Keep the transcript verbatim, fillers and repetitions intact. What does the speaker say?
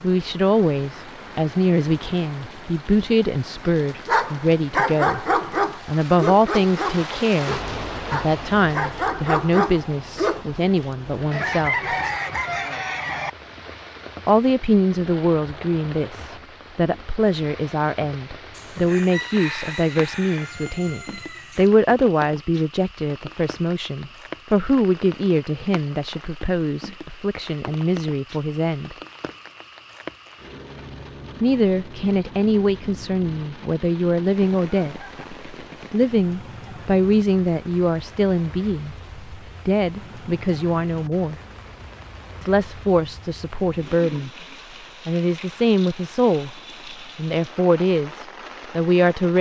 We should always, as near as we can, be booted and spurred and ready to go, and above all things take care, at that time, to have no business with anyone but oneself. All the opinions of the world agree in this, that pleasure is our end, though we make use of diverse means to attain it. They would otherwise be rejected at the first motion. For who would give ear to him that should propose affliction and misery for his end? Neither can it any way concern you whether you are living or dead. Living, by reason that you are still in being; dead, because you are no more. It's less force to support a burden, and it is the same with the soul, and therefore it is that we are to